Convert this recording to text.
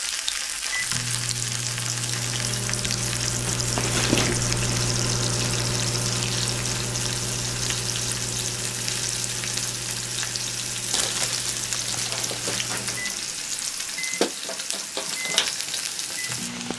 (no speech)